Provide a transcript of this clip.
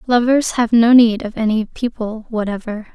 Lovers have no need of any people whatever.